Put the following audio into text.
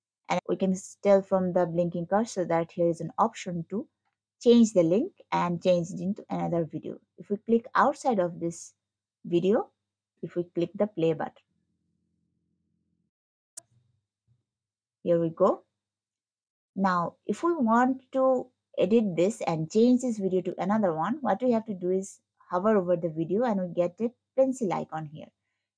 And we can tell from the blinking cursor that here is an option to change the link and change it into another video. If we click outside of this video, if we click the play button, here we go. Now, if we want to edit this and change this video to another one, what we have to do is hover over the video and we get a pencil icon here.